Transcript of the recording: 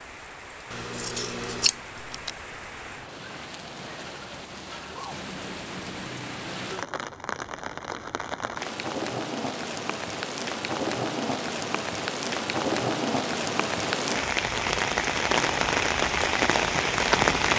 (no speech)